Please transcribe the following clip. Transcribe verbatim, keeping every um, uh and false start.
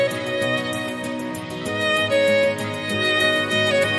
(no speech)